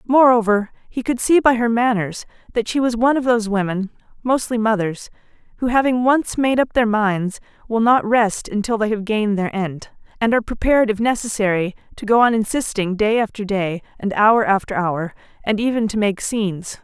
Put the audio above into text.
Moreover, he could see by her manners that she was one of those women, mostly mothers, who having once made up their minds will not rest until they have gained their end, and are prepared, if necessary, to go on insisting day after day and hour after hour, and even to make scenes.